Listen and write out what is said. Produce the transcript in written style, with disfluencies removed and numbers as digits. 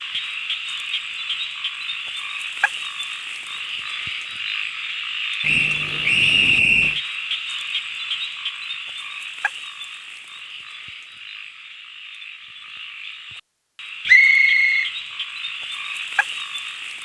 (no speech)